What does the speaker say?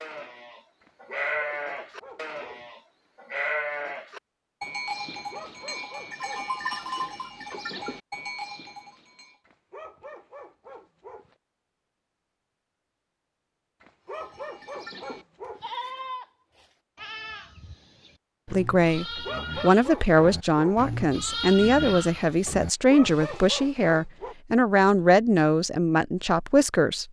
Gray. One of the pair was John Watkins, and the other was a heavy-set stranger with bushy hair and a round red nose and mutton-chop whiskers.